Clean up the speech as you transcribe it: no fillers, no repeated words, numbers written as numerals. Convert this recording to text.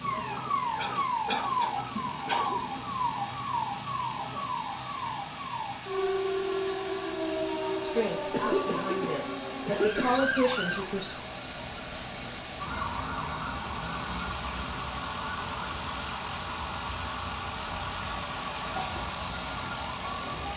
Strength behind it, but a politician to